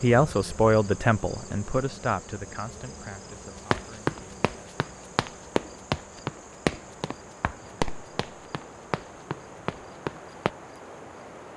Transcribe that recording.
He also spoiled the temple and put a stop to the constant practice of offering.